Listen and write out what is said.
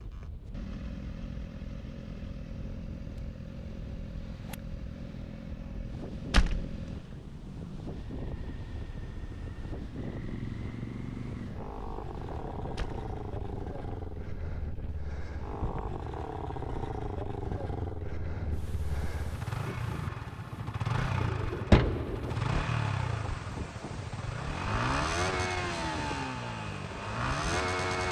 (no speech)